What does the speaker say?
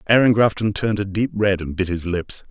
Aaron Grafton turned a deep red and bit his lips.